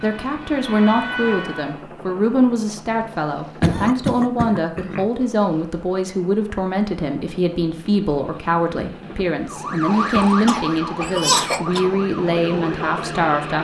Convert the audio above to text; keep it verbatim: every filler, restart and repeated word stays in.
Their captors were not cruel to them, for Reuben was a stout fellow, and thanks to Onawanda could hold his own with the boys who would have tormented him if he had been feeble or cowardly appearance, and then he came limping into the village, weary, lame, and half-starved after